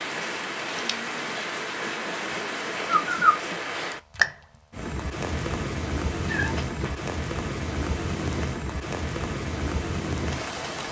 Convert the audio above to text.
(no speech)